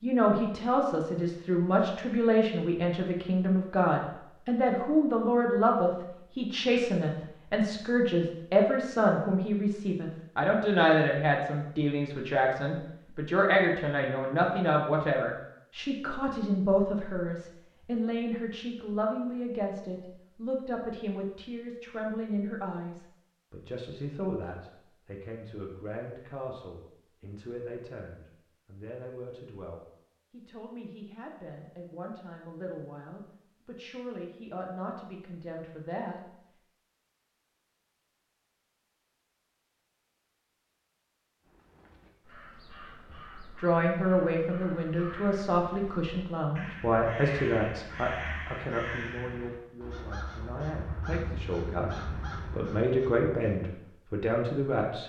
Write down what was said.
He tells us it is through much tribulation we enter the kingdom of God, and that whom the Lord loveth, he chasteneth, and scourgeth every son whom he receiveth. I don't deny that I've had some dealings with Jackson, but your Egerton I know nothing of whatever. She caught it in both of hers, and laying her cheek lovingly against it, looked up at him with tears trembling in her eyes. But just as he thought that, they came to a grand castle. Into it they turned, and there they were to dwell. He told me he had been at one time a little while, but surely he ought not to be condemned for that. Drawing her away from the window to a softly cushioned lounge. Why, as to that, I cannot be more your wife than I am. Take the shortcut, but made a great bend, for down to the Rats